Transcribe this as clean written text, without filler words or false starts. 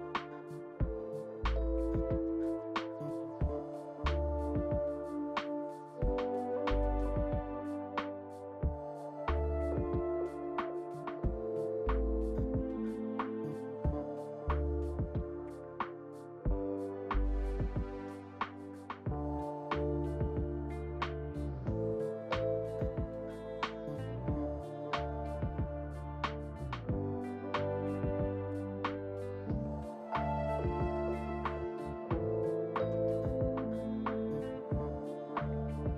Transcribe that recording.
(no speech)